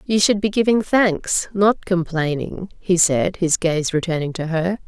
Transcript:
"You should be giving thanks, not complaining," he said, his gaze returning to her.